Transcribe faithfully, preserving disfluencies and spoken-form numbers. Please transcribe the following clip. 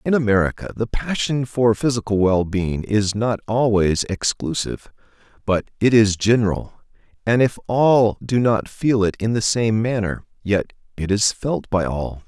In America, the passion for physical well-being is not always exclusive, but it is general, and if all do not feel it in the same manner, yet it is felt by all.